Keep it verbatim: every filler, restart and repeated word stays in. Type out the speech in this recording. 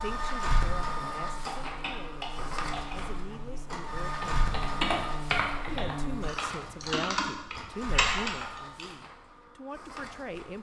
distinction before us the masters and creators as a needless and irritating. We have too much sense of reality, too much humor, indeed, to want to portray